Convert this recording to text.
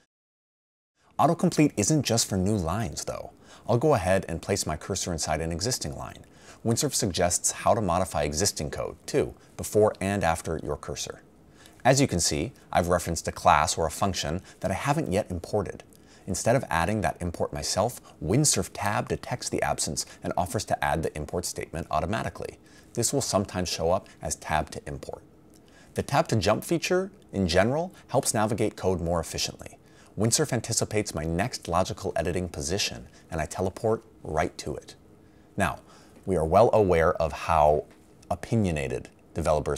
Autocomplete isn't just for new lines though. I'll go ahead and place my cursor inside an existing line. Windsurf suggests how to modify existing code too, before and after your cursor. As you can see, I've referenced a class or a function that I haven't yet imported. Instead of adding that import myself, Windsurf tab detects the absence and offers to add the import statement automatically. This will sometimes show up as tab to import. The tab to jump feature, in general, helps navigate code more efficiently. Windsurf anticipates my next logical editing position, and I teleport right to it. Now, we are well aware of how opinionated developers